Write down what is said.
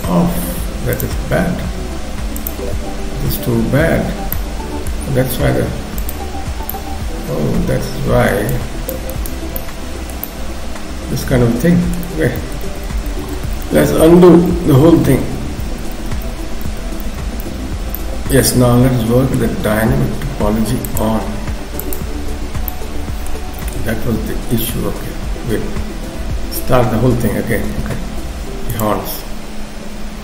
Oh, that is bad. It's too bad. That's why that's why this kind of thing. Okay, let's undo the whole thing. Yes, now let's work with the dynamic topology on. That was the issue. Okay, wait, start the whole thing again. Okay, the horns.